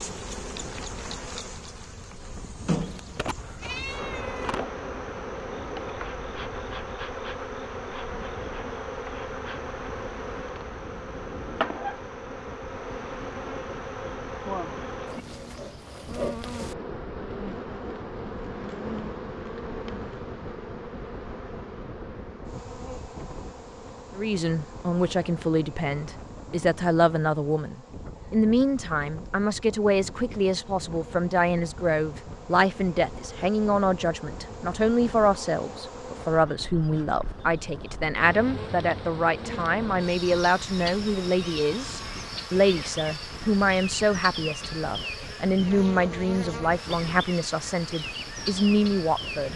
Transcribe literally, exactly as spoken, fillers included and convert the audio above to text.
The reason on which I can fully depend is that I love another woman. In the meantime, I must get away as quickly as possible from Diana's Grove. Life and death is hanging on our judgment, not only for ourselves, but for others whom we love. I take it then, Adam, that at the right time I may be allowed to know who the lady is? The lady, sir, whom I am so happy as to love, and in whom my dreams of lifelong happiness are centered, is Mimi Watford.